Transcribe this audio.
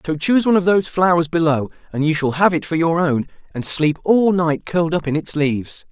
So choose one of those flowers below and you shall have it for your own and sleep all night curled up in its leaves.